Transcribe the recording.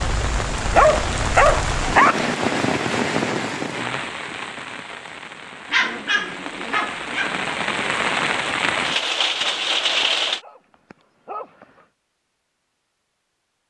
(no speech)